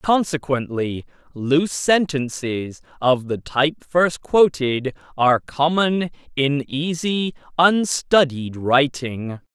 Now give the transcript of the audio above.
Consequently, loose sentences of the type first quoted are common in easy, unstudied writing.